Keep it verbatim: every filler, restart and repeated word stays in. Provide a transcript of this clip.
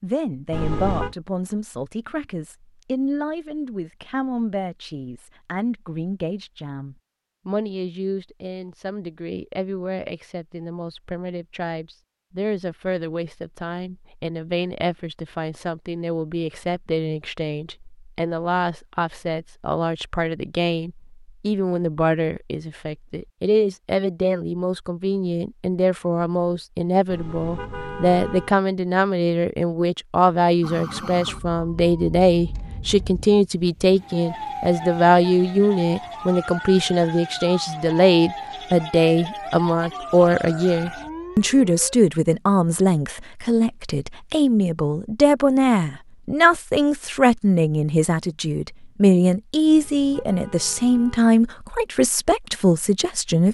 Then they embarked upon some salty crackers, enlivened with camembert cheese and green-gage jam. Money is used in some degree everywhere except in the most primitive tribes. There is a further waste of time and a vain efforts to find something that will be accepted in exchange, and the loss offsets a large part of the gain, even when the barter is effected. It is evidently most convenient and therefore most inevitable that the common denominator in which all values are expressed from day to day should continue to be taken as the value unit when the completion of the exchange is delayed a day, a month, or a year. Intruder stood within arm's length, collected, amiable, debonair, nothing threatening in his attitude, merely an easy and at the same time quite respectful suggestion of